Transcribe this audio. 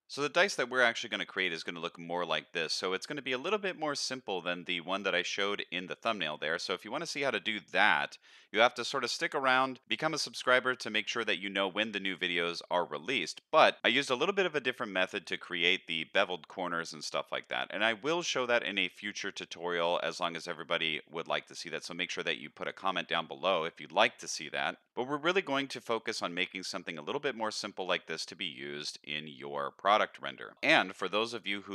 So the dice that we're actually going to create is going to look more like this. So it's going to be a little bit more simple than the one that I showed in the thumbnail there. So if you want to see how to do that, you have to sort of stick around, become a subscriber to make sure that you know when the new videos are released. But I used a little bit of a different method to create the beveled corners and stuff like that. And I will show that in a future tutorial as long as everybody would like to see that. So make sure that you put a comment down below if you'd like to see that. But we're really going to focus on making something a little bit more simple like this to be used in your product render. And for those of you who